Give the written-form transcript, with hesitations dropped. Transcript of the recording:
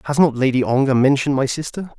Has not Lady Ongar mentioned my sister?